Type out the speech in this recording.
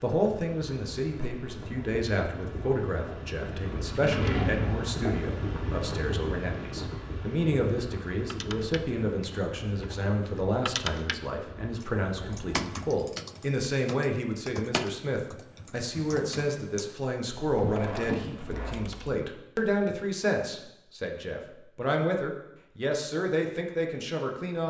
The whole thing was in the city papers a few days after with a photograph of Jeff taken specially at Moore's studio, upstairs over Netley's. The meaning of this decree is that the recipient of instruction is examined for the last time in his life and is pronounced completely full. In the same way, he would say to Mr. Smith, "I see where it says that this flying squirrel run a dead heat for the king's plate." "Her down to 3 cents," said Jeff. "But I'm with her. Yes, sir, they think they can shove her clean off